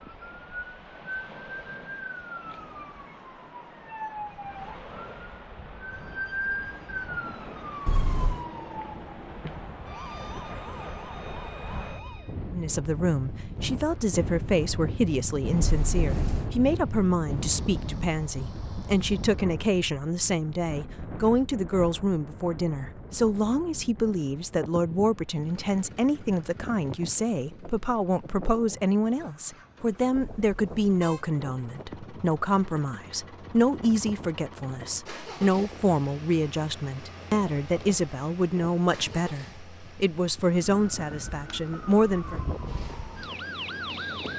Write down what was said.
Of the room, she felt as if her face were hideously insincere. She made up her mind to speak to Pansy, and she took an occasion on the same day, going to the girl's room before dinner. "So long as he believes that Lord Warburton intends anything of the kind you say, papa won't propose anyone else. For them there could be no condonement, no compromise, no easy forgetfulness, no formal readjustment. It mattered that Isabel would know much better. It was for his own satisfaction more than for